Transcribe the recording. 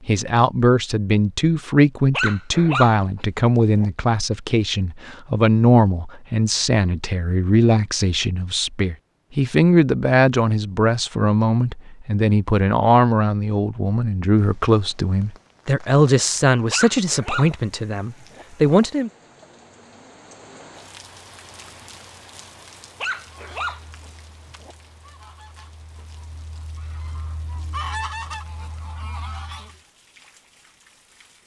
His outbursts had been too frequent and too violent to come within the classification of a normal and sanitary relaxation of spirit. He fingered the badge on his breast for a moment, and then he put an arm around the old woman and drew her close to him. Their eldest son was such a disappointment to them. They wanted him...